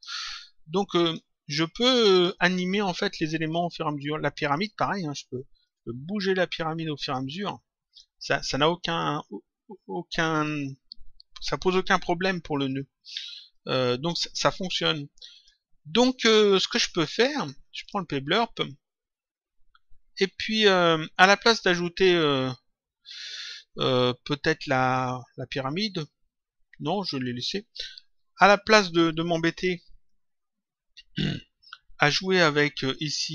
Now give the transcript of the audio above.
Donc je peux animer en fait les éléments au fur et à mesure. La pyramide, pareil, hein, je peux bouger la pyramide au fur et à mesure. Ça n'a ça pose aucun problème pour le nœud. Donc ça fonctionne. Donc ce que je peux faire, je prends le pblurp et puis à la place d'ajouter peut-être la pyramide, non, je l'ai laissé. À la place de m'embêter à jouer avec ici